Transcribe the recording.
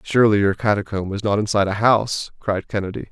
"Surely your catacomb is not inside a house," cried Kennedy.